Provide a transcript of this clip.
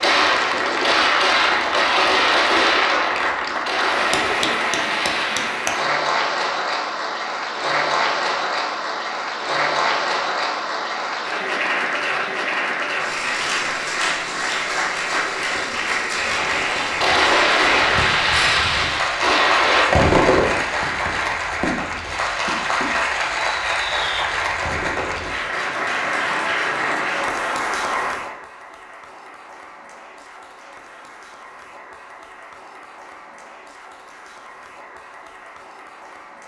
(no speech)